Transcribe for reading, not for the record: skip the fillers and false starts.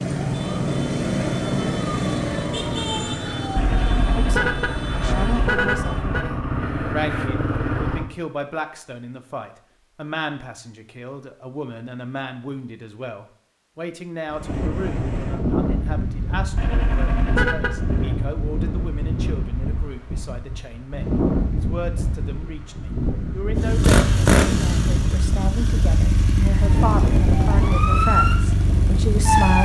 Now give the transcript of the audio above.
Rankin, who had been killed by Blackstone in the fight. A man passenger killed, a woman and a man wounded as well. Waiting now to be marooned on an uninhabited asteroid in space, Nico ordered the women and children in a group beside the chained men. His words to them reached me. "You are in no danger." They were standing together near her father in a party of her friends, and she was smiling.